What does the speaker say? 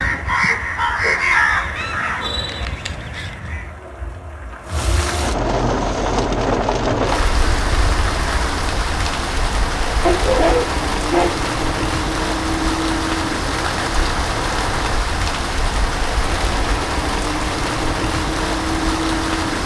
(no speech)